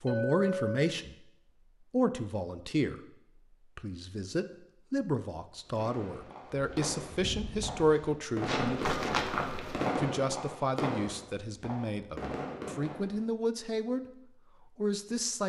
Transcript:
For more information or to volunteer, please visit LibriVox.org. There is sufficient historical truth in the picture to justify the use that has been made of it. Frequent in the woods, Hayward? Or is this site